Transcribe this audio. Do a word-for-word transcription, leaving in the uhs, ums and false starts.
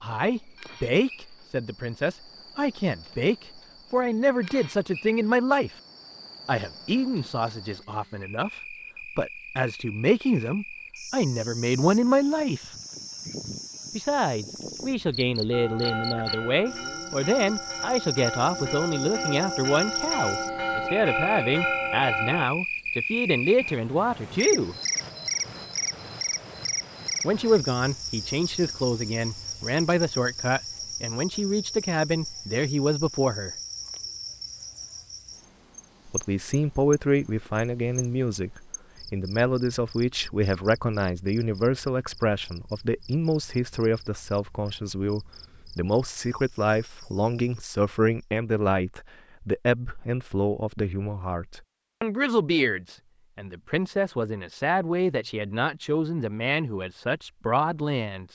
"I? Bake?" said the Princess. "I can't bake, for I never did such a thing in my life. I have eaten sausages often enough, but as to making them, I never made one in my life. Besides, we shall gain a little in another way, for then I shall get off with only looking after one cow, instead of having, as now, to feed and litter and water too." When she was gone, he changed his clothes again, ran by the shortcut, and when she reached the cabin, there he was before her. What we see in poetry, we find again in music, in the melodies of which we have recognized the universal expression of the inmost history of the self-conscious will, the most secret life, longing, suffering, and delight, the ebb and flow of the human heart. Grizzlebeards! And the Princess was in a sad way that she had not chosen the man who had such broad lands.